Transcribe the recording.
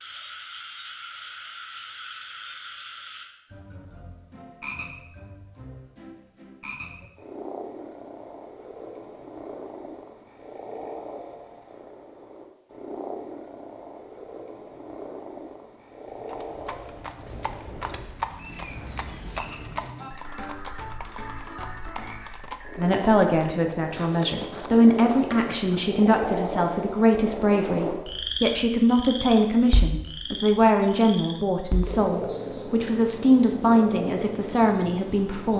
Then it fell again to its natural measure. Though in every action she conducted herself with the greatest bravery, yet she could not obtain a commission, as they were in general bought and sold, which was esteemed as binding as if the ceremony had been performed